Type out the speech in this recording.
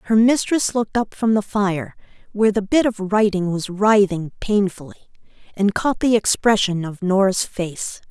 Her mistress looked up from the fire, where the bit of writing was writhing painfully, and caught the expression of Nora's face.